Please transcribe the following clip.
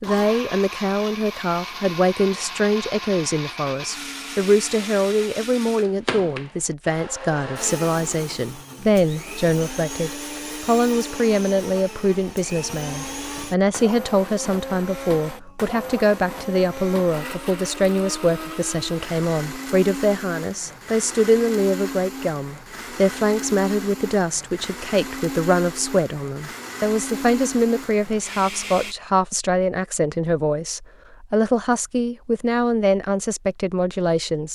They and the cow and her calf had wakened strange echoes in the forest, the rooster heralding every morning at dawn this advance guard of civilization. Then, Joan reflected, Colin was preeminently a prudent businessman, and as he had told her some time before, would have to go back to the Upper Leura before the strenuous work of the session came on. Freed of their harness, they stood in the lee of a great gum, their flanks matted with the dust which had caked with the run of sweat on them. There was the faintest mimicry of his half-Scotch, half-Australian accent in her voice, a little husky, with now and then unsuspected modulations,